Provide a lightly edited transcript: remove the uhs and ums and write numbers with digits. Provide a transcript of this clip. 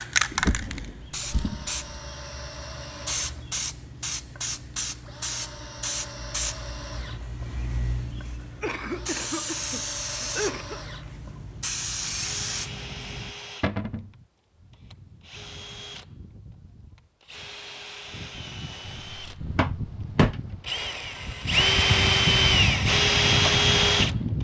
(no speech)